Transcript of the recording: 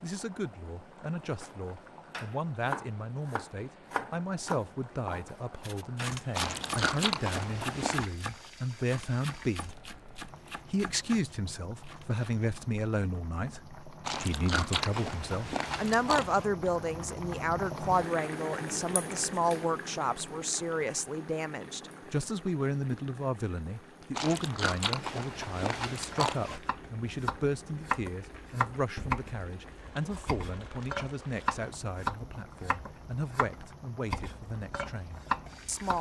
This is a good law and a just law, and one that, in my normal state, I myself would die to uphold and maintain. I hurried down into the saloon, and there found B. He excused himself for having left me alone all night. He need not have troubled himself. A number of other buildings in the outer quadrangle and some of the small workshops were seriously damaged. Just as we were in the middle of our villainy, the organ grinder or the child would have struck up, and we should have burst into tears and have rushed from the carriage, and have fallen upon each other's necks outside on the platform, and have wept and waited for the next train. Small